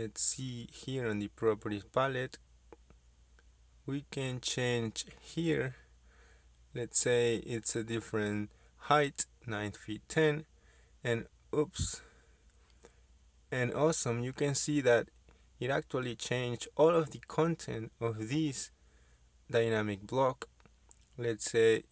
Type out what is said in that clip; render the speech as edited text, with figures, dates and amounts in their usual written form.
Let's see here on the properties palette, we can change here. Let's say it's a different height, 9 feet 10, and oops, and awesome, you can see that it actually changed all of the content of this dynamic block. Let's say